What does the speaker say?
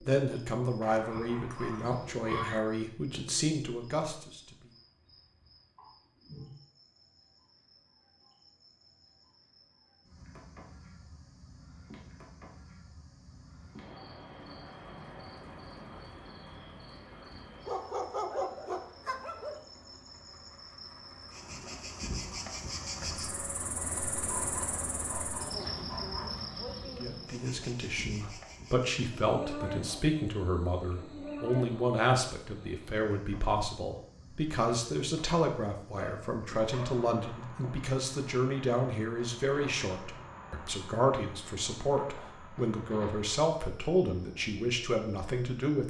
Then had come the rivalry between Mountjoy and Harry, which had seemed to Augustus to be. Yet in his condition. But she felt that in speaking to her mother, only one aspect of the affair would be possible. Because there's a telegraph wire from Tretton to London, and because the journey down here is very short. Perhaps her guardians for support, when the girl herself had told him that she wished to have nothing to do with